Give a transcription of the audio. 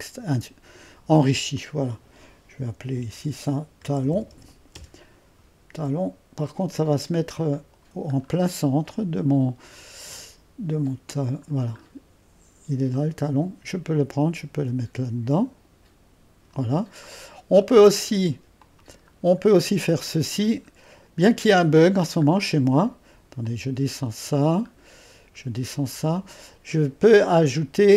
texte enrichi. Voilà. Je vais appeler ici ça talon. Talon. Par contre, ça va se mettre en plein centre de mon talon. Voilà. Il est là le talon. Je peux le prendre, je peux le mettre là-dedans. Voilà. On peut aussi faire ceci, bien qu'il y ait un bug en ce moment chez moi. Attendez, je descends ça. Je peux ajouter